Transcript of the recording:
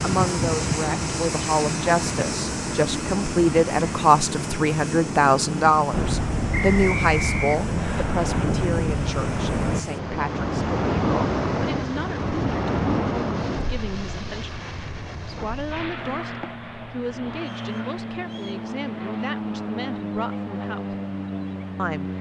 among those wrecked were the Hall of Justice, just completed at a cost of $300,000, the new high school, the Presbyterian Church, and St. Patrick's Cathedral. But it was not unusual to whom giving his attention. Squatted on the doorstep, he was engaged in most carefully examining that which the man had brought from the house.